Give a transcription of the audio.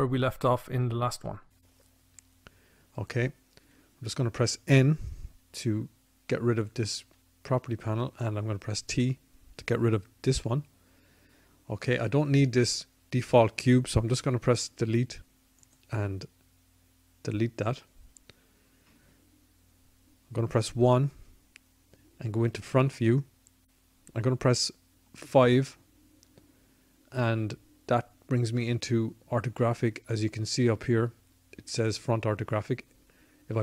where we left off in the last one. Okay, I'm just going to press N to get rid of this property panel, and I'm going to press T to get rid of this one. Okay, I don't need this default cube, so I'm just going to press delete and delete that. I'm going to press 1 and go into front view. I'm going to press 5 and that brings me into orthographic. As you can see up here, it says front orthographic.